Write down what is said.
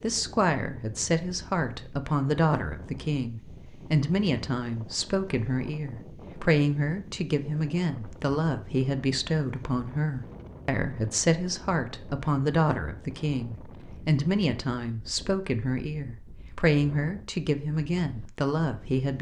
This squire had set his heart upon the daughter of the king, and many a time spoke in her ear, praying her to give him again the love he had bestowed upon her. The squire had set his heart upon the daughter of the king, and many a time spoke in her ear, praying her to give him again the love he had